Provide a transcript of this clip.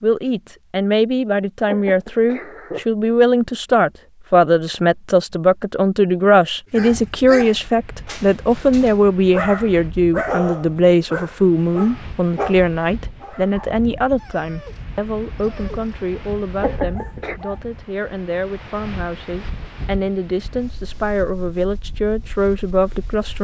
We'll eat, and maybe by the time we are through, she'll be willing to start." Father De Smet tossed the bucket onto the grass. It is a curious fact that often there will be a heavier dew under the blaze of a full moon on a clear night than at any other time. Level, open country all about them, dotted here and there with farmhouses, and in the distance the spire of a village church rose above the clustering